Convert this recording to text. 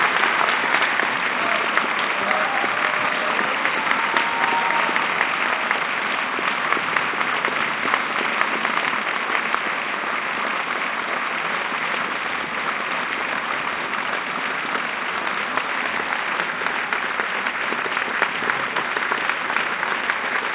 (no speech)